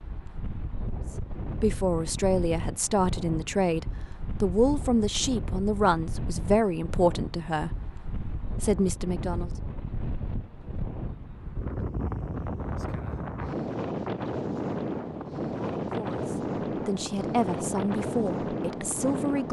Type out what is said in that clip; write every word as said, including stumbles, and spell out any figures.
Before Australia had started in the trade, the wool from the sheep on the runs was very important to her, said Mister McDonald. Than she had ever sung before, it a silvery